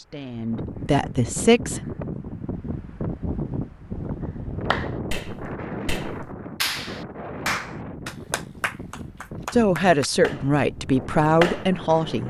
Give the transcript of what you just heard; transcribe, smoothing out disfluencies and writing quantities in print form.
understand that the 6 so had a certain right to be proud and haughty.